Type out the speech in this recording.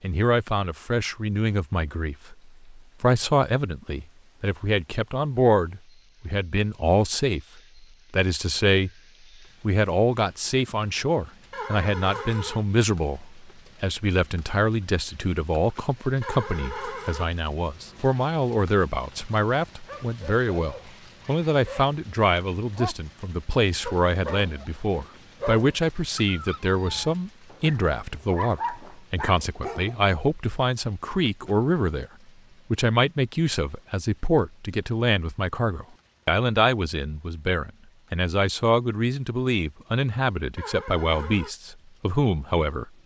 and here I found a fresh renewing of my grief; for I saw evidently that if we had kept on board we had been all safe—that is to say, we had all got safe on shore, and I had not been so miserable as to be left entirely destitute of all comfort and company as I now was. For a mile or thereabouts my raft went very well, only that I found it drive a little distant from the place where I had landed before, by which I perceived that there was some indraft of the water, and consequently I hoped to find some creek or river there, which I might make use of as a port to get to land with my cargo. The island I was in was barren, and, as I saw good reason to believe, uninhabited except by wild beasts, of whom, however,